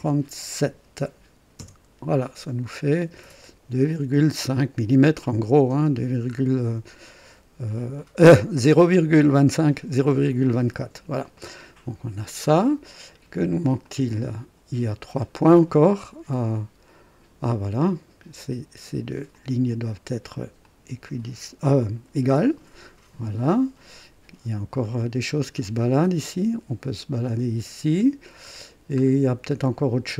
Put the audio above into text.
37. Voilà, ça nous fait 2,5 mm en gros, hein, 0,25, voilà. Donc on a ça. Que nous manque-t-il? Il y a 3 points encore. Ah voilà, ces deux lignes doivent être égales. Voilà. Il y a encore des choses qui se baladent ici. On peut se balader ici. Et il y a peut-être encore autre chose.